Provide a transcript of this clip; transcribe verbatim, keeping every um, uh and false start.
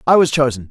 I was chosen.